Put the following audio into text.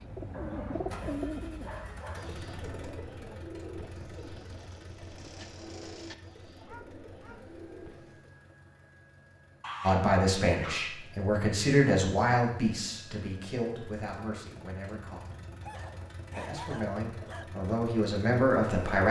By the Spanish, and were considered as wild beasts to be killed without mercy whenever caught. As for Melling, although he was a member of the pirate